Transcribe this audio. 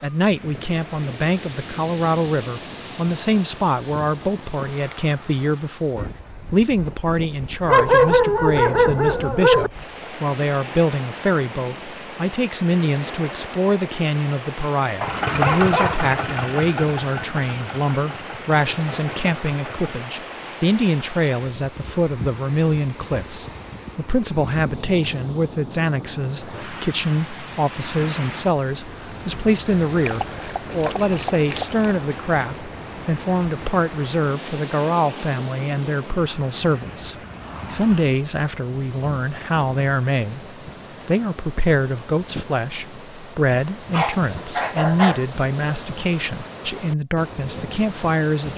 At night we camp on the bank of the Colorado River, on the same spot where our boat party had camped the year before, leaving the party in charge of Mr. Graves and Mr. Bishop while they are building a ferry boat. I take some Indians to explore the canyon of the Paria. The mules are packed and away goes our train of lumber, rations, and camping equipage. The Indian trail is at the foot of the Vermilion Cliffs. The principal habitation, with its annexes, kitchen, offices, and cellars, is placed in the rear, or let us say stern of the craft, and formed a part reserved for the Garral family and their personal servants. Some days after we learn how they are made. They are prepared of goat's flesh, bread, and turnips, and kneaded by mastication. In the darkness the campfire is